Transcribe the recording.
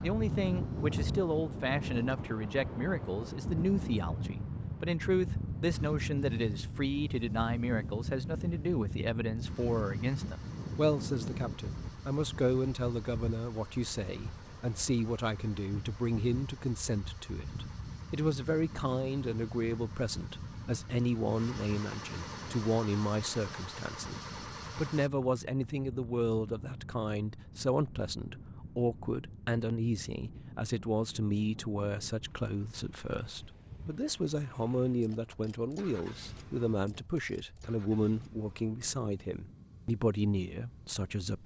The only thing which is still old-fashioned enough to reject miracles is the new theology. But in truth, this notion that it is free to deny miracles has nothing to do with the evidence for or against them. "Well," says the captain, "I must go and tell the governor what you say, and see what I can do to bring him to consent to it." It was a very kind and agreeable present, as any one may imagine, to one in my circumstances; but never was anything in the world of that kind so unpleasant, awkward, and uneasy as it was to me to wear such clothes at first. But this was a harmonium that went on wheels, with a man to push it, and a woman walking beside him. Anybody near, such as a